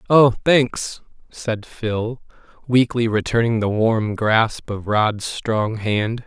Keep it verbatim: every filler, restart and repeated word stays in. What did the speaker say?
"Oh, thanks," said Phil, weakly returning the warm grasp of Rod's strong hand.